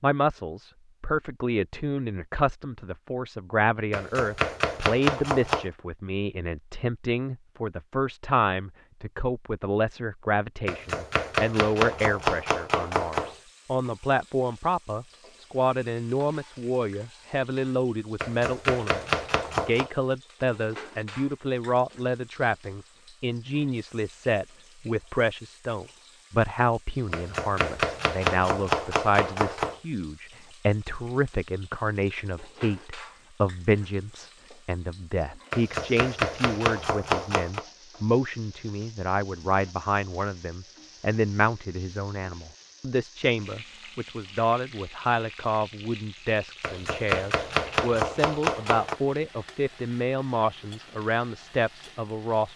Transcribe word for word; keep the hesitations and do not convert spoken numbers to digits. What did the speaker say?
My muscles, perfectly attuned and accustomed to the force of gravity on Earth, played the mischief with me in attempting, for the first time, to cope with the lesser gravitation and lower air pressure on Mars. On the platform proper squatted an enormous warrior, heavily loaded with metal ornaments, gay-colored feathers, and beautifully wrought leather trappings, ingeniously set with precious stones. But how puny and harmless they now looked beside this huge and terrific incarnation of hate, of vengeance, and of death. He exchanged a few words with his men, motioned to me that I would ride behind one of them, and then mounted his own animal. This chamber, which was dotted with highly carved wooden desks and chairs, were assembled about forty or fifty male Martians around the steps of a rostrum.